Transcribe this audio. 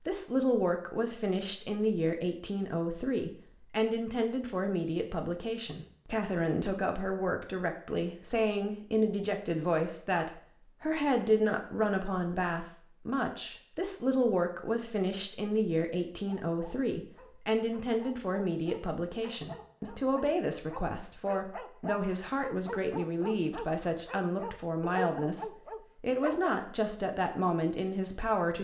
This little work was finished in the year 1803, and intended for immediate publication. Catherine took up her work directly, saying, in a dejected voice, that her head did not run upon Bath much. This little work was finished in the year 1803, and intended for immediate publication. To obey this request, for though his heart was greatly relieved by such unlooked-for mildness, it was not just at that moment in his power to